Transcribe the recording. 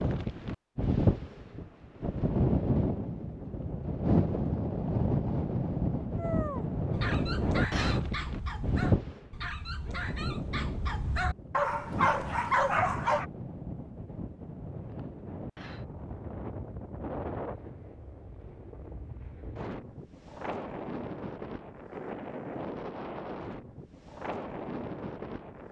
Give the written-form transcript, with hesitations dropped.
(no speech)